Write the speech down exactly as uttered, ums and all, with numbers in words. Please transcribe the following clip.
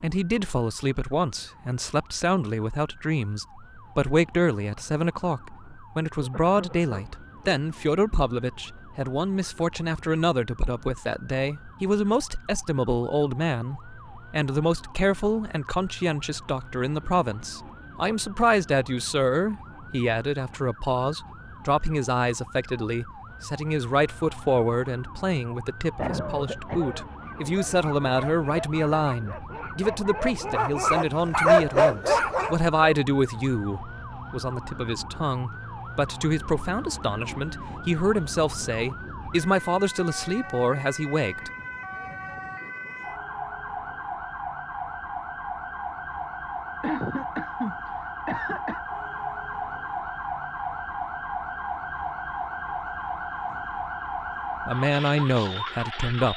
And he did fall asleep at once, and slept soundly without dreams, but waked early at seven o'clock, when it was broad daylight. Then Fyodor Pavlovich had one misfortune after another to put up with that day. He was a most estimable old man, and the most careful and conscientious doctor in the province. "I am surprised at you, sir," he added after a pause, dropping his eyes affectedly, setting his right foot forward and playing with the tip of his polished boot. "If you settle the matter, write me a line. Give it to the priest and he'll send it on to me at once. What have I to do with you?" was on the tip of his tongue, but to his profound astonishment, he heard himself say, "Is my father still asleep, or has he waked?" A man I know had turned up